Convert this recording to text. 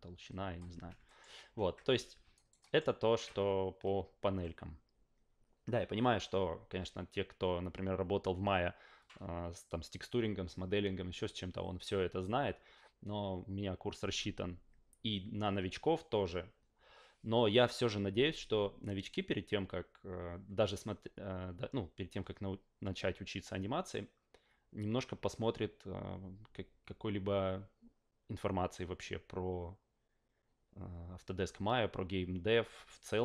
толщина, я не знаю. Вот, то есть это то, что по панелькам. Да, я понимаю, что, конечно, те, кто, например, работал в Maya с текстурингом, с моделингом, еще с чем-то, он все это знает, но у меня курс рассчитан и на новичков тоже. Но я все же надеюсь, что новички перед тем, как перед тем, как начать учиться анимации, немножко посмотрят какой-либо информации вообще про Autodesk Maya, про GameDev в целом.